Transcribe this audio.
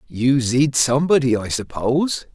You eat somebody, I suppose?